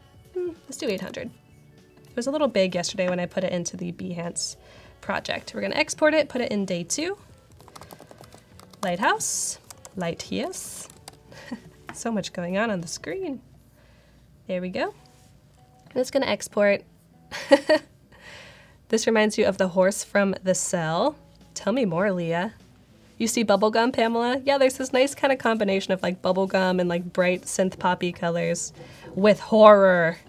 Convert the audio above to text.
Let's do 800. It was a little big yesterday when I put it into the Behance project. We're gonna export it, put it in day 2. Lighthouse, Lighthouse. So much going on the screen. There we go. And it's gonna export. This reminds you of the horse from The Cell. Tell me more, Leah. You see bubblegum, Pamela? Yeah, there's this nice kind of combination of like bubblegum and like bright synth poppy colors with horror.